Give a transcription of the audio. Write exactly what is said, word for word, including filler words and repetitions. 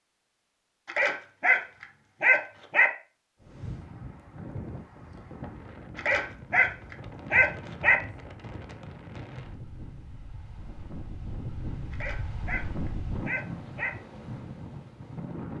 (no speech)